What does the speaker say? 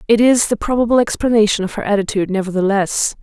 It is the probable explanation of her attitude, nevertheless.